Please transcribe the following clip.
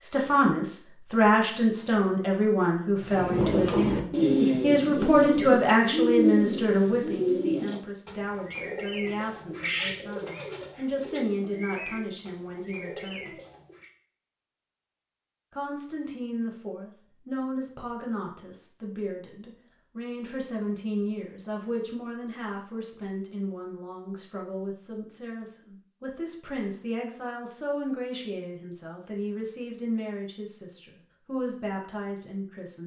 Stephanus thrashed and stoned everyone who fell into his hands. He is reported to have actually administered a whipping to the Empress Dowager during the absence of her son, and Justinian did not punish him when he returned. Constantine IV, known as Pogonatus the Bearded, reigned for 17 years, of which more than half were spent in one long struggle with the Saracen. With this prince, the exile so ingratiated himself that he received in marriage his sister, who was baptized and christened